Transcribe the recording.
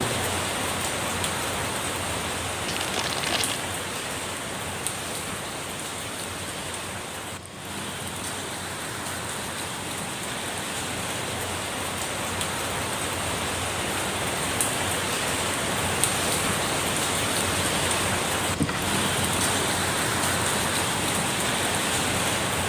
(no speech)